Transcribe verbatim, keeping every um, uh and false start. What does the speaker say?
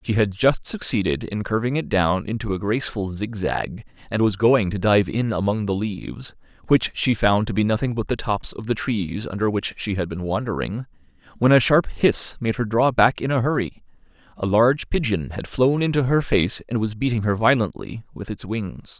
He had just succeeded in curving it down into a graceful zigzag, and was going to dive in among the leaves, which she found to be nothing but the tops of the trees under which she had been wandering, when a sharp hiss made her draw back in a hurry. A large pigeon had flown into her face and was beating her violently with its wings.